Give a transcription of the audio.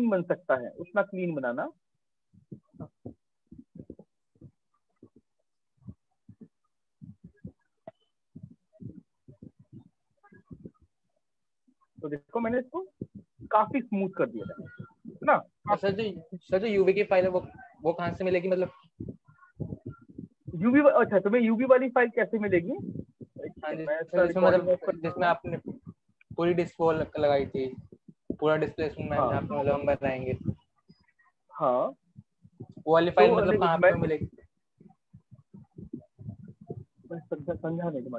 बन सकता है, उष्णा क्लीन बनाना। तो देखो मैंने इसको काफी स्मूथ कर दिया है ना। सर जो यूवी की फाइल है वो कहाँ से मिलेगी, मतलब यूवी? अच्छा, तुम्हें यूवी वाली फाइल कैसे मिलेगी? जिसमें आपने पूरी डिस्प्ले लगाई थी, पूरा डिस्प्लेसमेंट हम बनाएंगे। हाँ, वो वाली फाइल मतलब कहाँ पे मिलेगी? समझा नहीं।